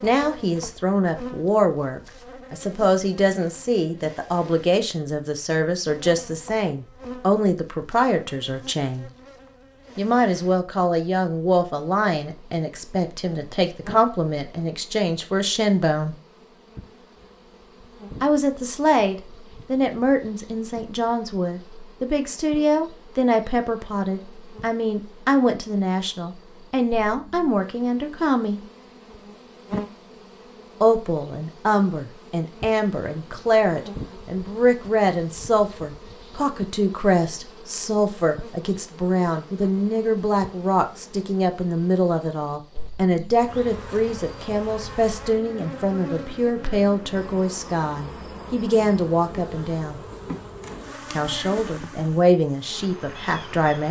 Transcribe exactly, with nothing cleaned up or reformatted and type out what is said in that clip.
Now he has thrown up war work. I suppose he doesn't see that the obligations of the service are just the same, only the proprietors are chained. You might as well call a young wolf a lion and expect him to take the compliment in exchange for a shin bone. I was at the Slade, then at Merton's in Saint John's Wood, the big studio, then I pepper potted. I mean, I went to the National, and now I'm working under Kami. Opal and umber and amber and claret and brick red and sulphur, cockatoo crest, sulphur against brown, with a nigger black rock sticking up in the middle of it all, and a decorative frieze of camels festooning in front of a pure pale turquoise sky. He began to walk up and down, cow-shouldered and waving a sheaf of half-dry